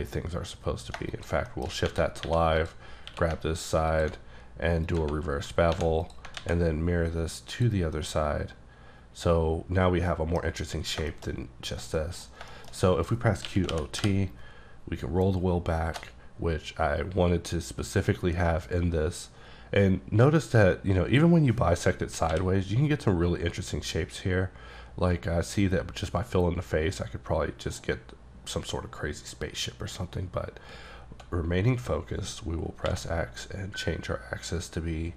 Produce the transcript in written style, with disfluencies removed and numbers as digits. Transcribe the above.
things are supposed to be. In fact, we'll shift that to live, grab this side and do a reverse bevel, and then mirror this to the other side. So now we have a more interesting shape than just this. So if we press QOT, we can roll the wheel back, which I wanted to specifically have in this. And notice that, you know, even when you bisect it sideways, you can get some really interesting shapes here. Like I see that just by filling the face, I could probably just get some sort of crazy spaceship or something. But remaining focused, we will press X and change our axis to be